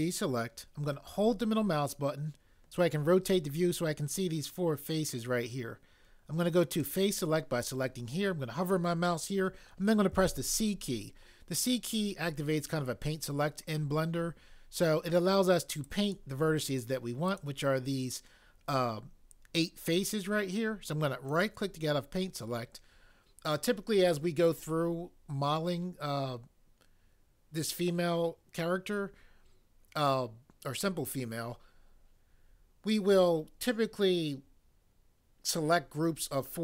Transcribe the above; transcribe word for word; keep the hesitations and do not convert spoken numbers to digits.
deselect. I'm going to hold the middle mouse button so I can rotate the view so I can see these four faces right here. I'm going to go to face select by selecting here. I'm going to hover my mouse here. I'm then going to press the C key. The C key activates kind of a paint select in Blender. So it allows us to paint the vertices that we want, which are these uh, eight faces right here. So I'm going to right click to get out of paint select. Uh, typically as we go through modeling uh, this female character, uh, or simple female, we will typically select groups of four